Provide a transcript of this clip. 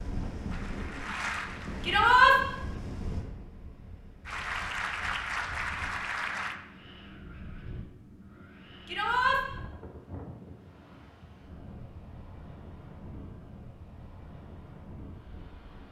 Get off! Get off!